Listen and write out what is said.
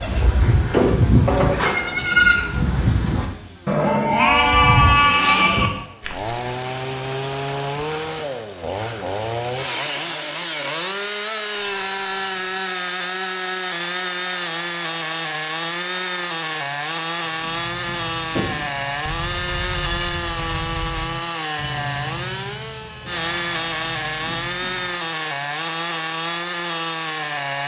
(no speech)